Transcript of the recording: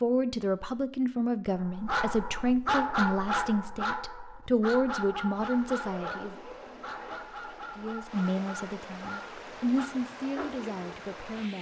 forward to the Republican form of government as a tranquil and lasting state, towards which modern societies, ideas and manners of the time, and his sincere desire to prepare men